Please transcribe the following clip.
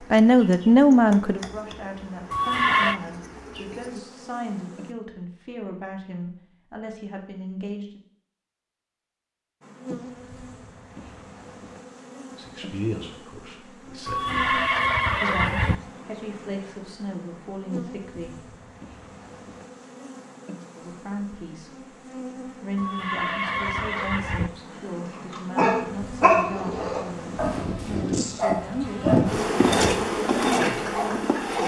I know that no man could have rushed out in that frantic manner with those signs of guilt and fear about him unless he had been engaged in... 6 years, of course, he said. Heavy flakes of snow were falling thickly over Crown Peace, rendering the atmosphere so dense and obscure that a man could not see the dark before him.